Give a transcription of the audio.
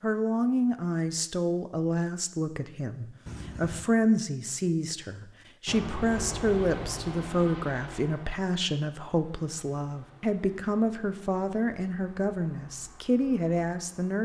Her longing eyes stole a last look at him. A frenzy seized her. She pressed her lips to the photograph in a passion of hopeless love. Had become of her father and her governess. Kitty had asked the nurse